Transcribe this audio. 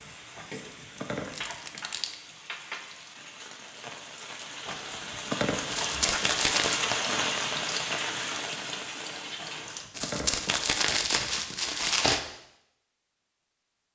(no speech)